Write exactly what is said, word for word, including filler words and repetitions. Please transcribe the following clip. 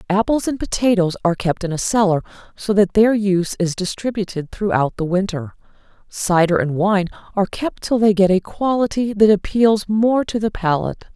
Apples and potatoes are kept in a cellar so that their use is distributed throughout the winter. Cider and wine are kept till they get a quality that appeals more to the palate.